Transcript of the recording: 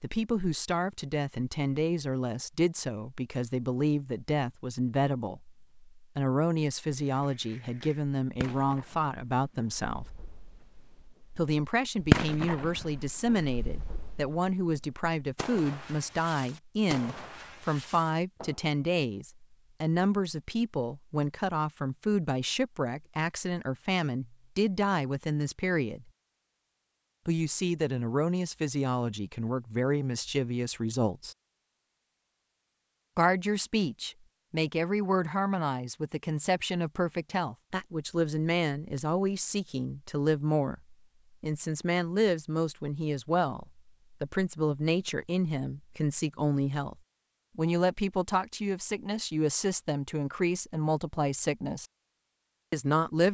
The people who starved to death in 10 days or less did so because they believed that death was inevitable. An erroneous physiology had given them a wrong thought about themselves. So the impression became universally disseminated that one who was deprived of food must die in from 5 to 10 days, and numbers of people, when cut off from food by shipwreck, accident, or famine, did die within this period. But you see that an erroneous physiology can work very mischievous results. Guard your speech. Make every word harmonize with the conception of perfect health. That which lives in man is always seeking to live more. And since man lives most when he is well, the principle of nature in him can seek only health. When you let people talk to you of sickness, you assist them to increase and multiply sickness. It is not living